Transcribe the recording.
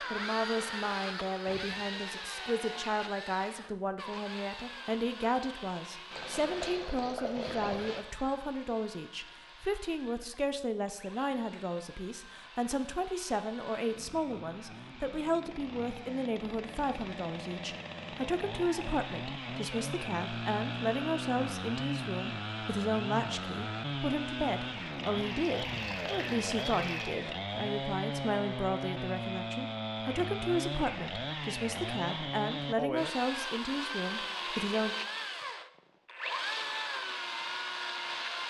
What a marvelous mind there lay behind those exquisite childlike eyes of the wonderful Henrietta. And egad it was. 17 pearls of a value of $1,200 each, 15 worth scarcely less than $900 apiece, and some 27 or 8 smaller ones that we held to be worth in the neighborhood of $500 each. I took him to his apartment, dismissed the cab, and, letting ourselves into his room with his own latchkey, put him to bed. Oh, he did. Or at least he thought he did, I replied, smiling broadly at the recollection. I took him to his apartment, dismissed the cab, and, letting ourselves into his room with his own...